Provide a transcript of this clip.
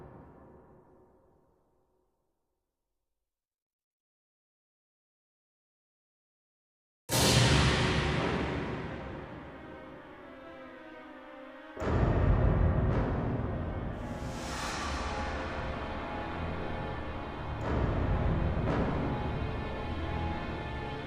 (no speech)